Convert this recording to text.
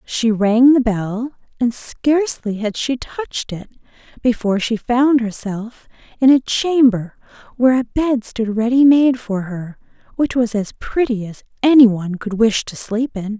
She rang the bell, and scarcely had she touched it before she found herself in a chamber where a bed stood ready-made for her, which was as pretty as anyone could wish to sleep in.